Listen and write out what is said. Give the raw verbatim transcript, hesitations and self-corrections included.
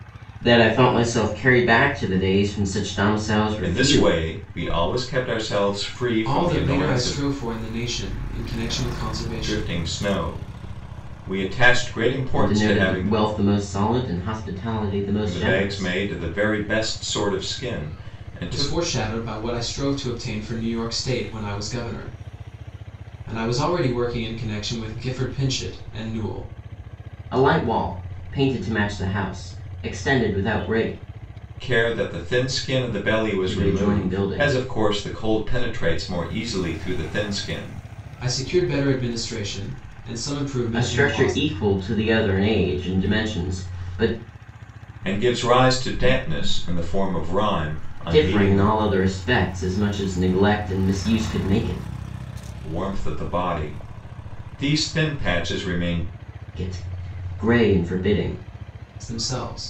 that I felt myself carried back to the days when such domiciles were In this few. way, we always kept ourselves free from All the that I strove for in the nation, in connection with conservation. Drifting snow. We attached great importance to having wealth the most solid and hospitality the most the generous. Bags made of the very best sort of skin. And it was foreshadowed by what I strove to obtain for New York State when I was governor. And I was already working in connection with Gifford Pinchot and Newell. A light wall, painted to match the house, extended without break. Care that the thin skin of the belly was removed, as of course the cold penetrates more easily through the thin skin. I secured better administration, and some improvement. A structure equal to the other in age and dimensions, but and gives rise to dampness in the form of rime, differing in all other respects as much as neglect and misuse could make it. Warmth of the body. These thin patches remain get gray and forbidding themselves.